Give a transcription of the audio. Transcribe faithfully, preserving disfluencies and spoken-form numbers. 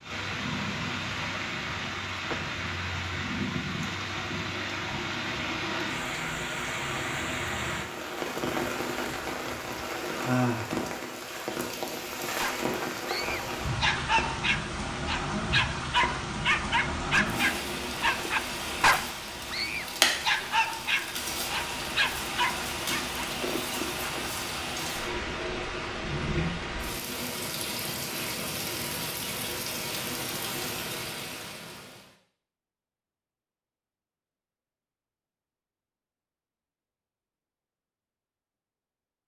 (no speech)